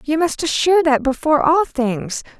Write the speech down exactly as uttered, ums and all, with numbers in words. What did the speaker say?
You must assure that before all things,